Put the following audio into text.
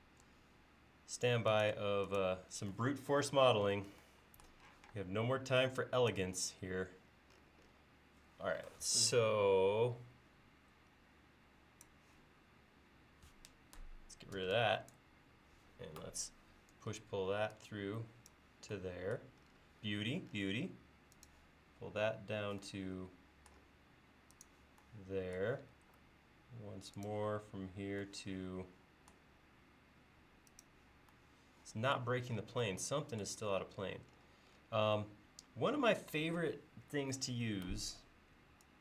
Standby of some brute force modeling. We have no more time for elegance here. All right, so let's get rid of that, and let's push-pull that through to there. Beauty, beauty. Pull that down to there. Once more from here to... It's not breaking the plane. Something is still out of plane. One of my favorite things to use